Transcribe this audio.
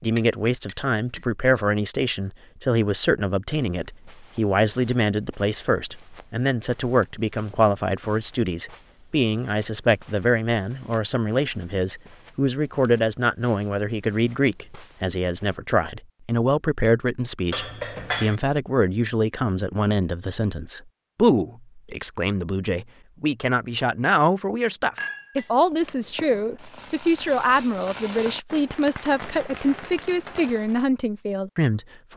Deeming it waste of time to prepare for any station till he was certain of obtaining it, he wisely demanded the place first, and then set to work to become qualified for its duties, being, I suspect, the very man, or some relation of his, who is recorded as not knowing whether he could read Greek, as he has never tried. In a well-prepared written speech, the emphatic word usually comes at one end of the sentence. "Boo!" exclaimed the bluejay. "We cannot be shot now, for we are stuck." If all this is true, the future admiral of the British fleet must have cut a conspicuous figure in the hunting field. Trimmed for